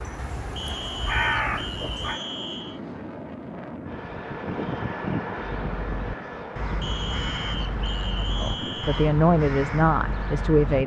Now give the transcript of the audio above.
But the annoying it is not, is to evade